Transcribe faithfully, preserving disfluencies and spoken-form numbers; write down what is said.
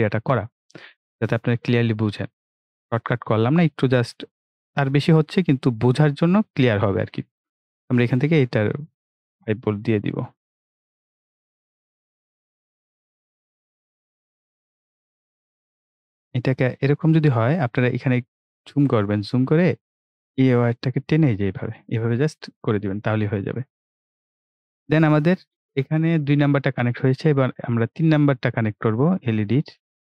এটা করা। যাতে আপনারা ক্লিয়ারলি বুঝেন। শর্টকাট করলাম না, একটু জাস্ট আর বেশি হচ্ছে কিন্তু বোঝার জন্য ক্লিয়ার হবে আরকি। আমরা এখান থেকে এটার ফাইভ ভোল্ট দিয়ে দিব। এটাকে এরকম যদি হয় আপনারা এখানে জুম করবেন। জুম করে এই ওয়্যারটাকে টেনে এই যে এভাবে, এভাবে জাস্ট করে দিবেন তাহলেই হয়ে যাবে। দেন আমাদের এখানে দুই নাম্বারটা কানেক্ট হয়েছে। এবার আমরা তিন নাম্বারটা কানেক্ট করব এলইডির।